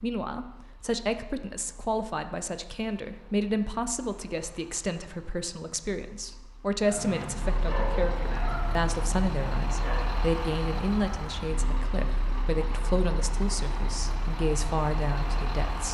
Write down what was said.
Meanwhile, such expertness, qualified by such candor, made it impossible to guess the extent of her personal experience, or to estimate its effect on her character. Dazzle of sun in their eyes, they had gained an inlet in the shades of a cliff, where they could float on the still surface and gaze far down to the depths.